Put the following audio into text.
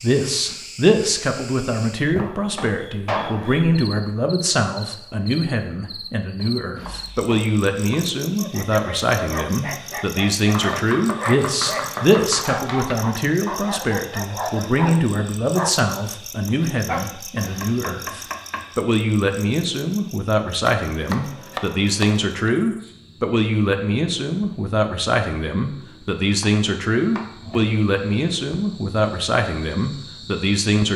This, coupled with our material prosperity, will bring into our beloved South a new heaven and a new earth. But will you let me assume, without reciting them, that these things are true? This, coupled with our material prosperity, will bring into our beloved South a new heaven and a new earth. But will you let me assume, without reciting them, that these things are true? But will you let me assume, without reciting them, that these things are true? Will you let me assume, without reciting them, that these things are